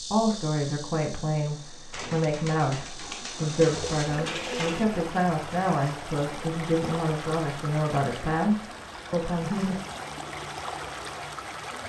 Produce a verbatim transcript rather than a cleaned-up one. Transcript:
All stories are quite plain when they come out, observed Spargo. And except for Klaus now, I suppose, if he didn't want his brother to know about his past, full-time human.